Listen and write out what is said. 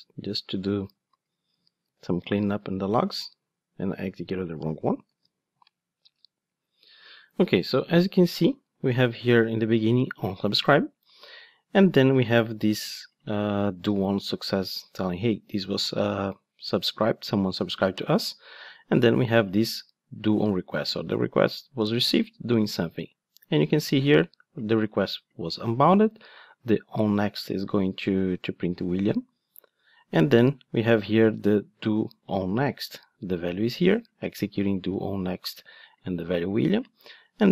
just to do some cleanup in the logs, and I executed the wrong one. Okay, so as you can see, we have here in the beginning on subscribe, and then we have this do on success telling, hey, this was subscribed, someone subscribed to us, and then we have this do on request, so the request was received doing something, and you can see here the request was unbounded. The on next is going to print William, and then we have here the do on next. The value is here, executing do on next and the value William,